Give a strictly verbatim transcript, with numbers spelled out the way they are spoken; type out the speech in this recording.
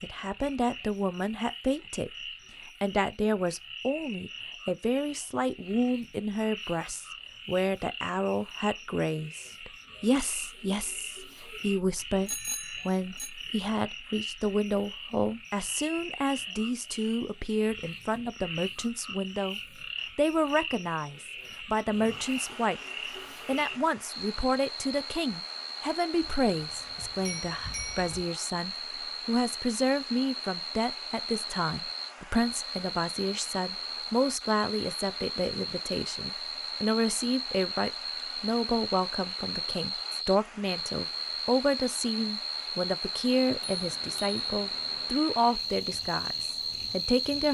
It happened that the woman had fainted, and that there was only a very slight wound in her breast where the arrow had grazed. "Yes, yes," he whispered when he had reached the window hole. As soon as these two appeared in front of the merchant's window, they were recognized by the merchant's wife, and at once reported to the king. "Heaven be praised," exclaimed the vizier's son, "who has preserved me from death at this time." The prince and the vizier's son most gladly accepted the invitation, and received a right noble welcome from the king. His dark mantle over the scene when the fakir and his disciple threw off their disguise, and taking their